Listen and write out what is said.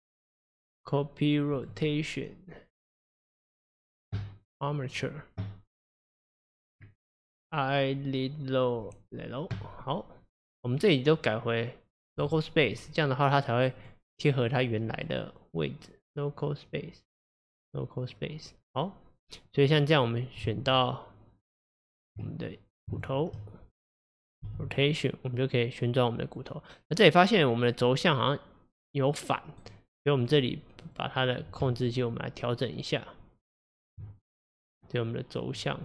copy rotation armature I lead low level。 好，我们这里就改回 local space， 这样的话它才会贴合它原来的位置。local space。 好，所以像这样我们选到我们的骨头 rotation， 我们就可以旋转我们的骨头。那这里发现我们的轴向好像有反，所以我们这里把它的控制器我们来调整一下，对我们的轴向。